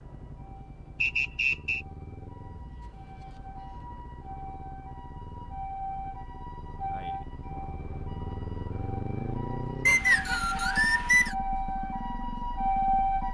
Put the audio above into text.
(no speech)